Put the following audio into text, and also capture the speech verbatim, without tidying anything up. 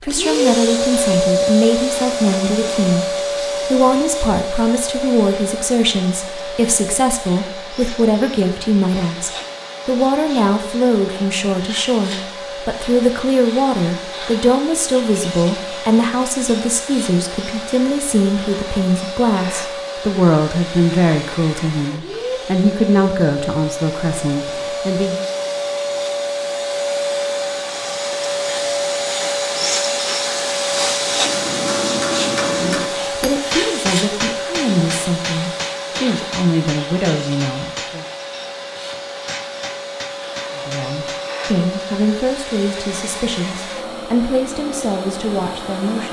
Tristram readily consented and made himself known to the king, who on his part promised to reward his exertions, if successful, with whatever gift he might ask. The water now flowed from shore to shore, but through the clear water, the dome was still visible, and the houses of the Skeezers could be dimly seen through the panes of glass. The world had been very cruel to him, and he could not go to Onslow Crescent and be... But it feels as if the island is something. She's only been a widow, you know. King, having first raised his suspicions, and placed himself to watch their motions.